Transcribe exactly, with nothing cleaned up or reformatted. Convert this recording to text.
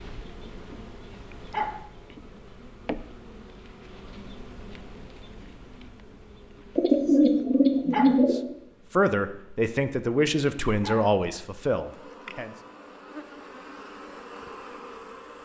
Further, they think that the wishes of twins are always fulfilled. Hence,